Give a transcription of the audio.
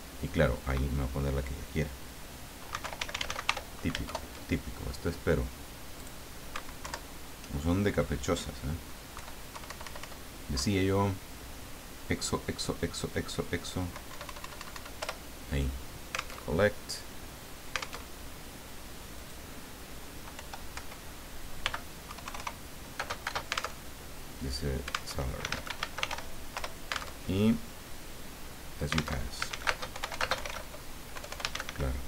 Y claro, ahí me voy a poner la que yo quiera. Típico, esto espero. No son de caprichosas, Decía yo, exo. Ahí, collect. Dice salary. Y as you pass. Claro.